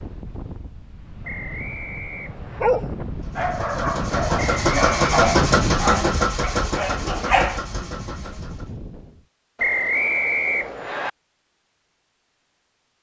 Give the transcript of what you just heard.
(no speech)